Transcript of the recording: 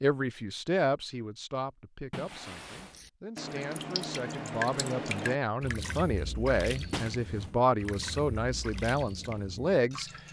Every few steps, he would stop to pick up something, then stand for a second bobbing up and down in the funniest way, as if his body was so nicely balanced on his legs